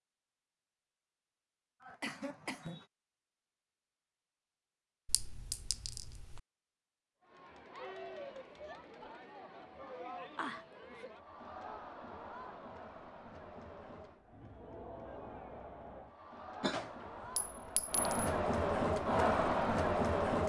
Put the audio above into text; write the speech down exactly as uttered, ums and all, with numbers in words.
(no speech)